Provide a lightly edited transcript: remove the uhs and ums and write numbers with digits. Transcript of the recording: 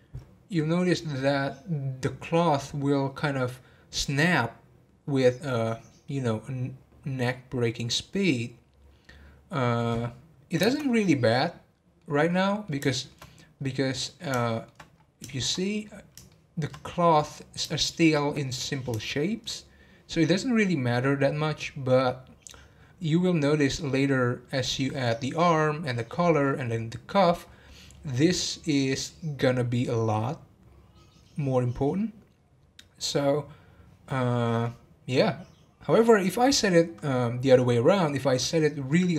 you'll notice that the cloth will kind of snap with neck breaking speed. It doesn't really bad right now because if you see, the cloth are still in simple shapes, so it doesn't really matter that much. But you will notice later, as you add the arm and the collar and then the cuff, this is gonna be a lot more important. So yeah, however, if I set it the other way around, if I set it really